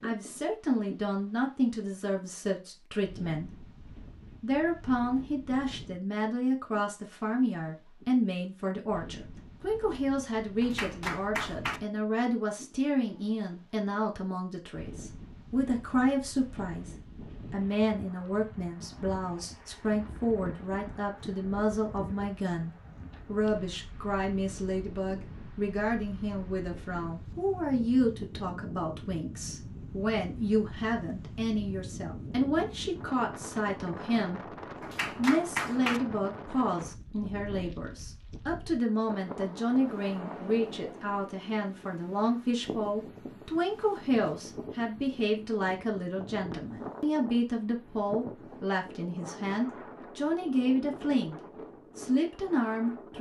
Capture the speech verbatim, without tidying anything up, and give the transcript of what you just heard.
I've certainly done nothing to deserve such treatment." Thereupon he dashed madly across the farmyard and made for the orchard. Twinkleheels had reached the orchard, and a red was staring in and out among the trees. With a cry of surprise, a man in a workman's blouse sprang forward right up to the muzzle of my gun. "Rubbish!" cried Miss Ladybug, regarding him with a frown. "Who are you to talk about winks, when you haven't any yourself?" And when she caught sight of him, Miss Ladybug paused in her labors. Up to the moment that Johnny Green reached out a hand for the long fish pole, Twinkleheels had behaved like a little gentleman. With a bit of the pole left in his hand, Johnny gave it a fling, slipped an arm